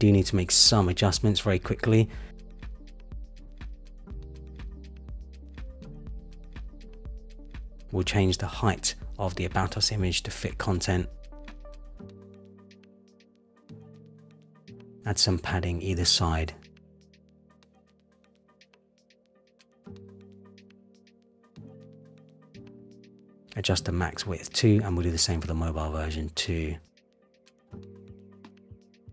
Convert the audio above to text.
do need to make some adjustments very quickly. We'll change the height of the About Us image to fit content. Add some padding either side. Adjust the max width too, and we'll do the same for the mobile version too.